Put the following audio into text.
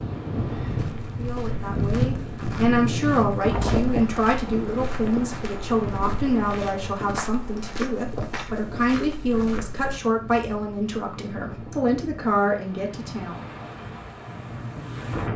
feel it that way. And I'm sure I'll write to you and try to do little things for the children often now that I shall have something to do with. But her kindly feeling was cut short by Ellen interrupting her. Pull into the car and get to town.